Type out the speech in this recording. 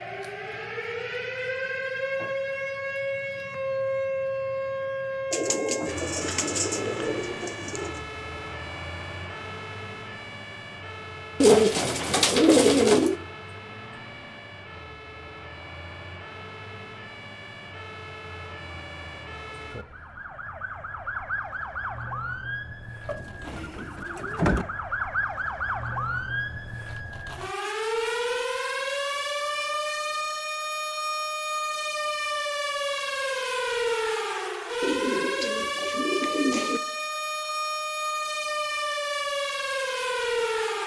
(no speech)